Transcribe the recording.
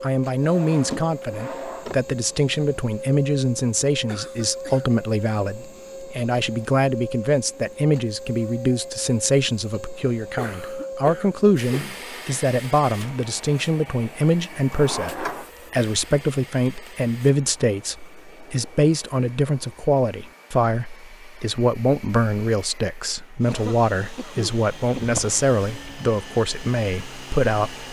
I am by no means confident that the distinction between images and sensations is ultimately valid, and I should be glad to be convinced that images can be reduced to sensations of a peculiar kind. Our conclusion is that at bottom, the distinction between image and percept, as respectively faint and vivid states, is based on a difference of quality. Fire is what won't burn real sticks. Mental water is what won't necessarily, though of course it may, put out